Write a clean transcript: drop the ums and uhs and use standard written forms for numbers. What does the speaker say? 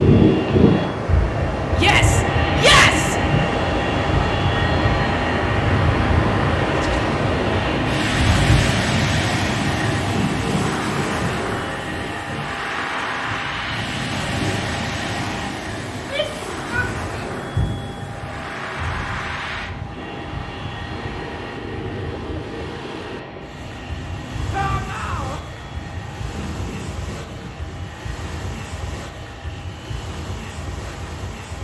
Yes! Yes!